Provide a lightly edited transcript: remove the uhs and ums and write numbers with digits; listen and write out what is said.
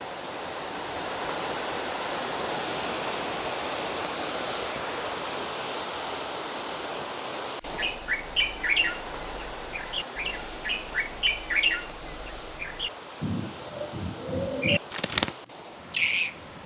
(no speech)